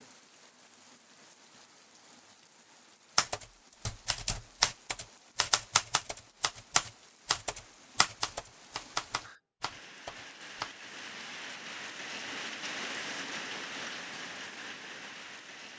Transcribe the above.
(no speech)